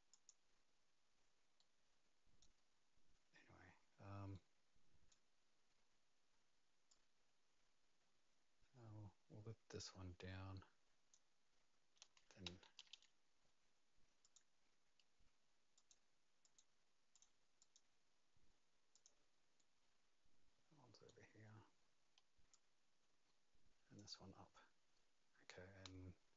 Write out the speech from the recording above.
Anyway, we'll whip this one down. Then one's over here, and this one up. Okay, and